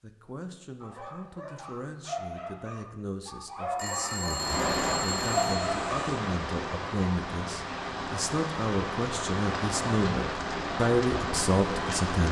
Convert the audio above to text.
The question of how to differentiate the diagnosis of insanity and that of the other mental abnormities is not our question at this moment, entirely absorbed as a